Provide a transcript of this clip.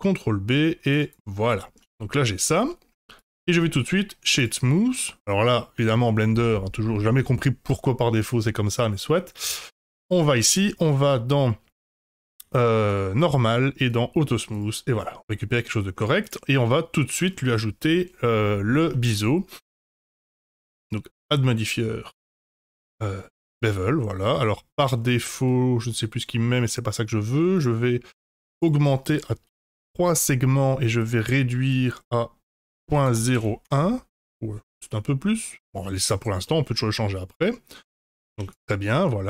CTRL B, et voilà. Donc là, j'ai ça. Et je vais tout de suite chez Smooth. Alors là, évidemment, Blender, toujours jamais compris pourquoi par défaut c'est comme ça, mais soit. On va ici, on va dans Normal et dans Auto Smooth. Et voilà, on récupère quelque chose de correct. Et on va tout de suite lui ajouter le biseau. Donc, Add Modifier. Bevel, voilà. Alors, par défaut, je ne sais plus ce qu'il me met, mais c'est pas ça que je veux. Je vais augmenter à 3 segments et je vais réduire à 0.01. Ouais, c'est un peu plus. Bon, allez, ça pour l'instant, on peut toujours le changer après. Donc, très bien, voilà.